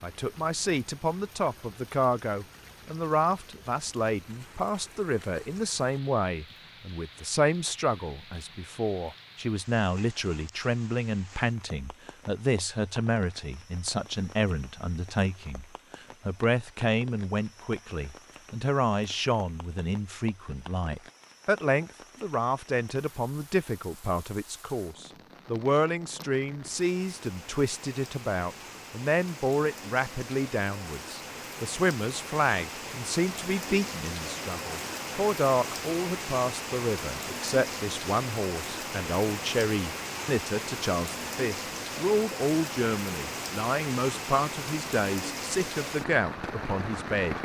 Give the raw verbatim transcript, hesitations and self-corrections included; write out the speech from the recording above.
I took my seat upon the top of the cargo, and the raft, thus laden, passed the river in the same way, and with the same struggle as before. She was now literally trembling and panting at this her temerity in such an errant undertaking. Her breath came and went quickly, and her eyes shone with an infrequent light. At length the raft entered upon the difficult part of its course. The whirling stream seized and twisted it about, and then bore it rapidly downwards. The swimmers flagged and seemed to be beaten in the struggle. Before dark all had passed the river except this one horse and old Cherif, knitter to Charles the Fifth, ruled all Germany, lying most part of his days sick of the gout upon his bed.